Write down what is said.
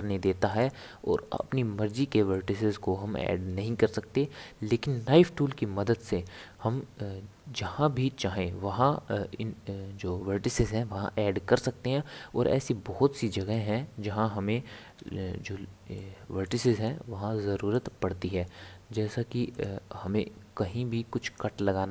नहीं देता है और अपनी मर्जी के वर्टिसेस को हम ऐड नहीं कर सकते। लेकिन नाइफ टूल की मदद से हम जहाँ भी चाहें वहाँ इन जो वर्टिसेस हैं वहाँ ऐड कर सकते हैं। और ऐसी बहुत सी जगह हैं जहाँ हमें जो वर्टिसेस हैं वहाँ ज़रूरत पड़ती है, जैसा कि हमें कहीं भी कुछ कट लगाना